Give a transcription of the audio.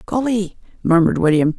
"Golly," murmured William,